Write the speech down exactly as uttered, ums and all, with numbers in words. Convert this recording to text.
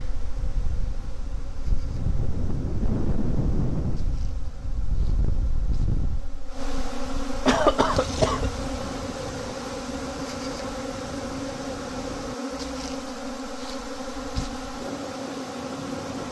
(no speech)